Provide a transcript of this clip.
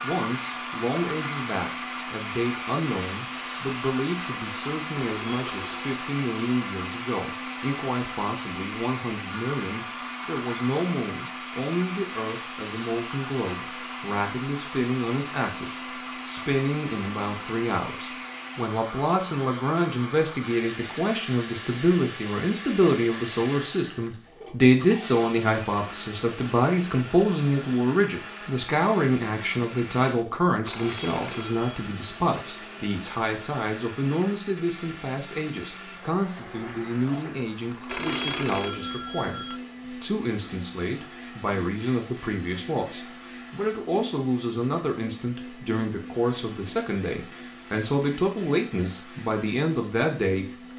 Once, long ages back, at date unknown, but believed to be certainly as much as 50 million years ago, and quite possibly 100 million, there was no moon, only the Earth as a molten globe, rapidly spinning on its axis, spinning in about 3 hours. When Laplace and Lagrange investigated the question of the stability or instability of the solar system, they did so on the hypothesis that the bodies composing it were rigid. The scouring action of the tidal currents themselves is not to be despised. These high tides of enormously distant past ages constitute the denuding agent which the geologists required, 2 instants late by reason of the previous loss. But it also loses another instant during the course of the second day, and so the total lateness by the end of that day